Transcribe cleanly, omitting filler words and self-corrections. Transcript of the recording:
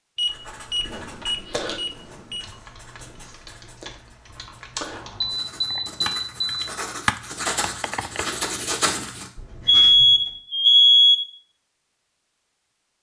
(no speech)